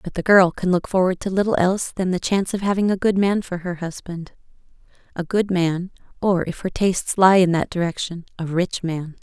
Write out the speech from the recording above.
but the girl can look forward to little else than the chance of having a good man for her husband. A good man, or, if her tastes lie in that direction, a rich man.